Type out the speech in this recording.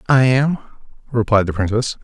"I am," replied the princess.